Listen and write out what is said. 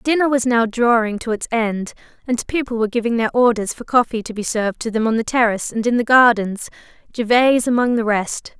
Dinner was now drawing to its end, and people were giving their orders for coffee to be served to them on the terrace and in the gardens, Gervais among the rest.